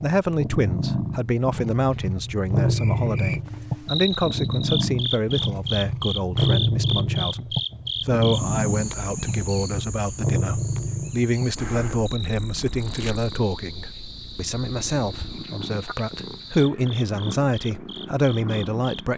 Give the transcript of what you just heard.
The Heavenly Twins had been off in the mountains during their summer holiday, and in consequence had seen very little of their good old friend Mr. Munchausen. So I went out to give orders about the dinner, leaving Mr. Glenthorpe and him sitting together talking. "Be some myself," observed Pratt, who in his anxiety had only made a light breakfast